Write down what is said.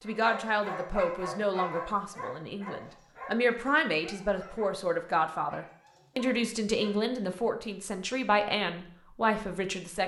To be godchild of the Pope was no longer possible in England. A mere primate is but a poor sort of godfather. Introduced into England in the 14th century by Anne, wife of Richard II,